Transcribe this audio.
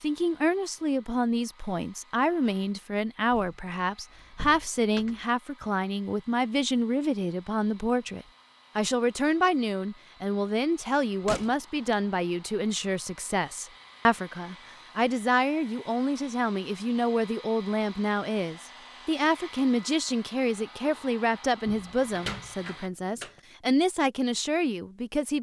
Thinking earnestly upon these points, I remained for an hour perhaps, half sitting, half reclining, with my vision riveted upon the portrait. I shall return by noon, and will then tell you what must be done by you to ensure success. Africa, I desire you only to tell me if you know where the old lamp now is. The African magician carries it carefully wrapped up in his bosom, said the princess, and this I can assure you, because he